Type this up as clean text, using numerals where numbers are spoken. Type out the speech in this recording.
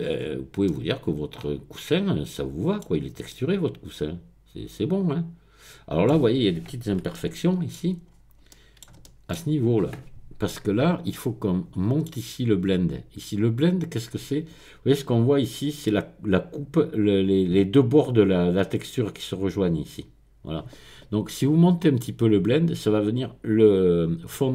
vous pouvez vous dire que votre coussin, ça vous va, quoi. Il est texturé, votre coussin. C'est bon, hein. Alors là, vous voyez, il y a des petites imperfections ici, à ce niveau-là. Parce que là, il faut qu'on monte ici le blend. Ici, le blend, qu'est-ce que c'est? Vous voyez, ce qu'on voit ici, c'est la coupe, les deux bords de la texture qui se rejoignent ici. Voilà. Donc, si vous montez un petit peu le blend, ça va venir le fond